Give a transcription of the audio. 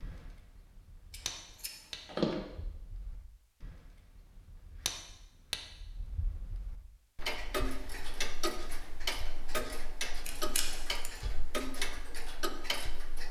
(no speech)